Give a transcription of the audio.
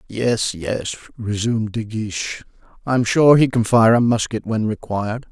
"Yes, yes," resumed De Guiche. "I'm sure he can fire a musket when required.